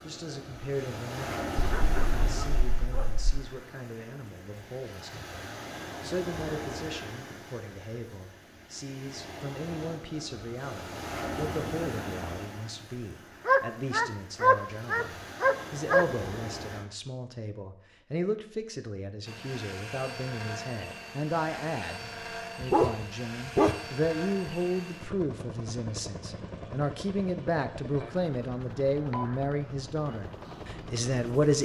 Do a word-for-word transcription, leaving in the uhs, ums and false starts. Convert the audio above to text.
Just as a comparative map, the sea brain sees what kind of animal the whole is compared. So the metaphysician, according to Hegel, sees from any one piece of reality what the whole of reality must be, at least in its large outline. His elbow rested on a small table, and he looked fixedly at his accuser without bending his head. "And I add," replied Jimmy, "that you hold the proof of his innocence, and are keeping it back to proclaim it on the day when you marry his daughter." "Is that what is